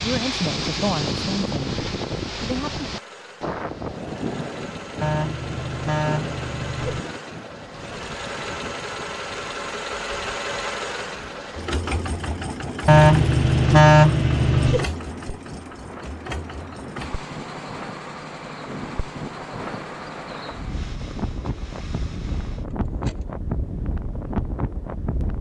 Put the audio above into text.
Your internet just go on the same thing. Do they happen?